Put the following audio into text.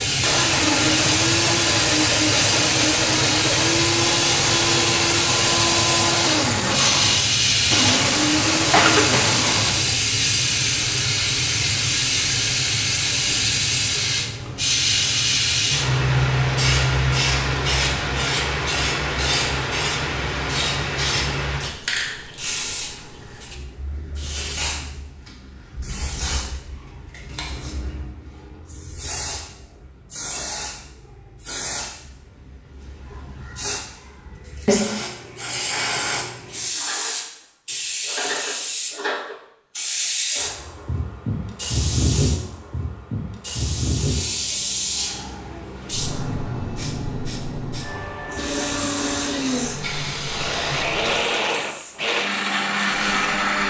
(no speech)